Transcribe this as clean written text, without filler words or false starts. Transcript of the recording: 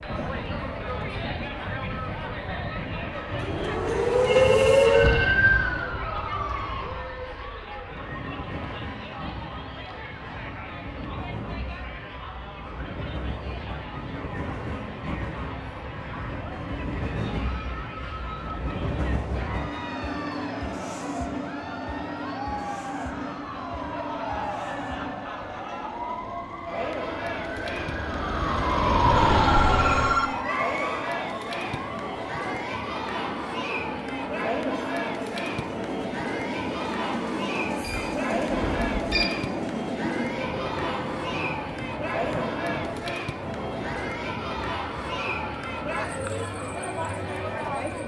(no speech)